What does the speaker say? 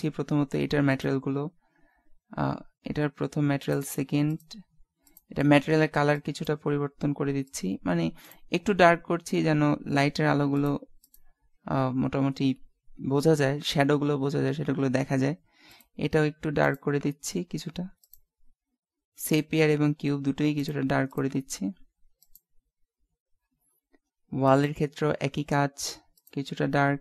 দেখছি প্রথমত এটার ম্যাটেরিয়ালগুলো। এটার প্রথম ম্যাটেরিয়াল, সেকেন্ড এটা ম্যাটেরিয়ালের কালার কিছুটা পরিবর্তন করে দিচ্ছি, মানে একটু ডার্ক করছি যেন লাইটের আলোগুলো মোটামুটি বোঝা যায়, শ্যাডোগুলো বোঝা যায়, সেটাগুলো দেখা যায়। এটাও একটু ডার্ক করে দিচ্ছি কিছুটা, সেপিয়ার এবং কিউব দুটোই কিছুটা ডার্ক করে দিচ্ছি। ওয়ালের ক্ষেত্রেও একই কাজ, কিছুটা ডার্ক